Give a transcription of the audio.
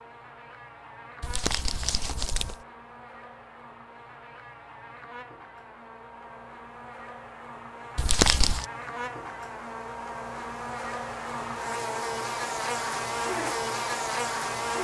(no speech)